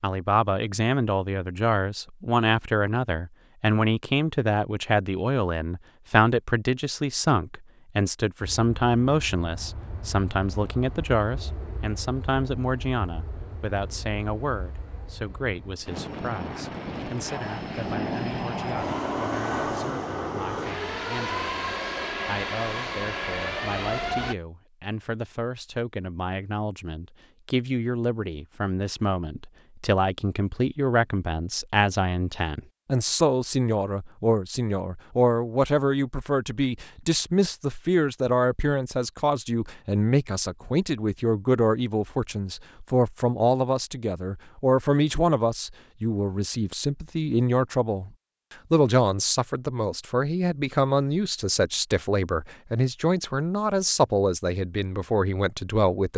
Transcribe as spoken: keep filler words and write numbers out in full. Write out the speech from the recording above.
Ali Baba examined all the other jars, one after another, and when he came to that which had the oil in, found it prodigiously sunk, and stood for some time motionless, sometimes looking at the jars, and sometimes at Morgiana, without saying a word, so great was his surprise, considering that by marrying Morgiana I married a preserver of my family and your name. I owe, therefore, my life to you, and for the first token of my acknowledgment, give you your liberty from this moment, till I can complete your recompense as I intend. And so, Signora, or Signor, or whatever you prefer to be, dismiss the fears that our appearance has caused you, and make us acquainted with your good or evil fortunes, for from all of us together, or from each one of us, you will receive sympathy in your trouble. Little John suffered the most, for he had become unused to such stiff labor, and his joints were not as supple as they had been before he went to dwell with the